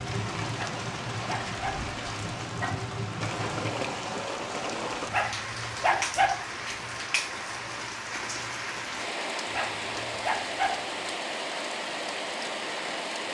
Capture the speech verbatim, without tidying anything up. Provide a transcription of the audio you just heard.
(no speech)